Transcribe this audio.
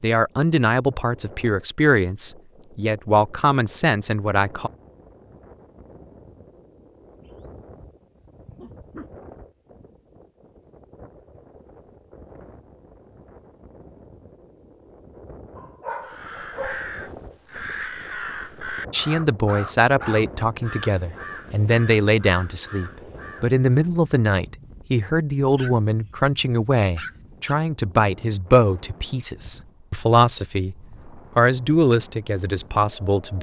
They are undeniable parts of pure experience, yet while common sense and what I call She and the boy sat up late talking together, and then they lay down to sleep. But in the middle of the night, he heard the old woman crunching away, trying to bite his bow to pieces. Philosophy are as dualistic as it is possible to